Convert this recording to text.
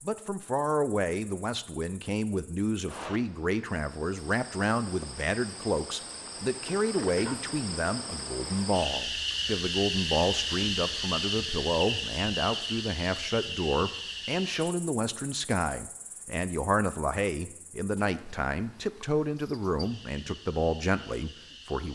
But from far away, the west wind came with news of 3 gray travelers wrapped round with battered cloaks that carried away between them a golden ball. As the golden ball streamed up from under the pillow and out through the half-shut door and shone in the western sky, and Yoharneth Lahai, in the night time, tiptoed into the room and took the ball gently, for he